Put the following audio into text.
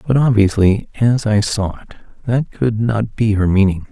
But obviously, as I saw it, that could not be her meaning.